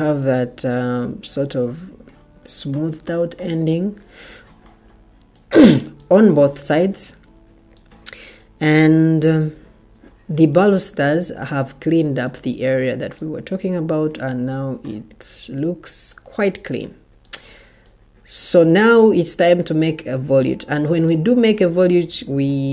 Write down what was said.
have that sort of smoothed out ending on both sides, and the balusters have cleaned up the area that we were talking about, and now it looks quite clean. So now it's time to make a volute, and when we do make a volute, we